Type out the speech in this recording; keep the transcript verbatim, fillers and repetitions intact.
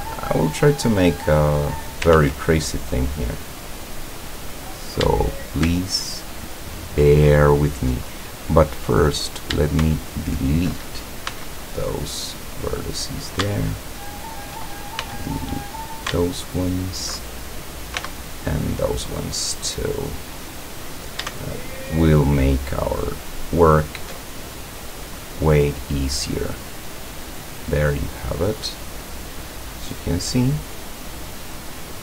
I will try to make a very crazy thing here, so please bear with me. But first let me delete those vertices there, delete those ones and those ones too. Uh, will make our work way easier. There you have it. As you can see,